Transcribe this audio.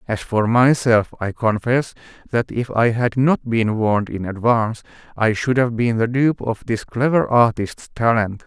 As for myself, I confess that if I had not been warned in advance, I should have been the dupe of this clever artist's talent.